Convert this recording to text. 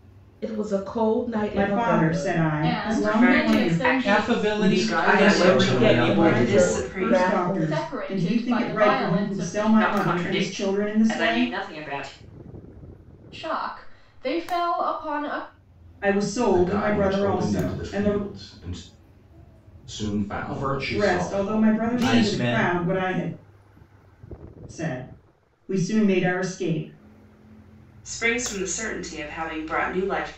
It was a cold night in November. My father said as long as affability, separated and do you think it right for him to sell my mother and his children in this way? I knew nothing about it. Shock. They fell upon a... I was sold, and my brother also. And the soon found rest, although my brother seemed proud what I had said. We soon made our escape. Springs from the certainty of having brought new life